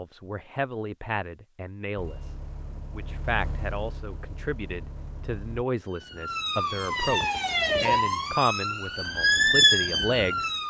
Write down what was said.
were heavily padded and nailless, which fact had also contributed to the noiselessness of their approach, and in common with a multiplicity of legs,